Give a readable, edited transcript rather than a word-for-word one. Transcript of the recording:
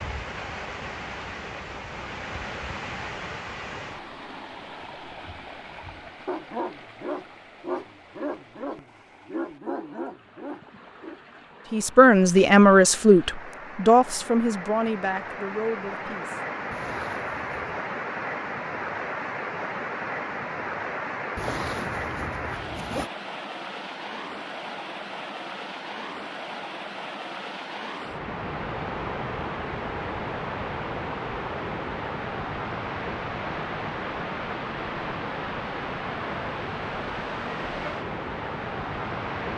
He spurns the amorous flute, doffs from his brawny back the robe of peace.